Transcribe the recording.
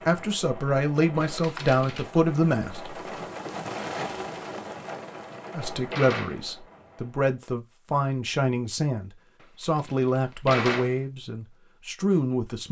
After supper I laid myself down at the foot of the mast. Fantastic reveries, the breadth of fine shining sand, softly lapped by the waves and strewn with the